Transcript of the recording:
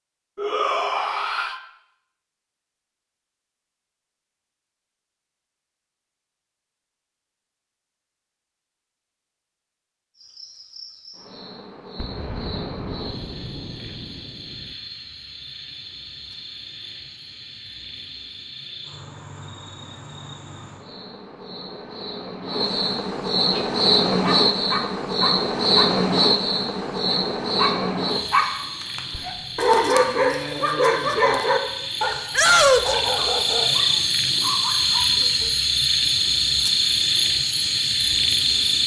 (no speech)